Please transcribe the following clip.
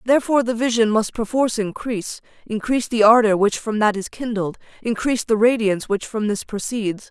Therefore the vision must perforce increase the ardor which from that is kindled, increase the radiance which from this proceeds.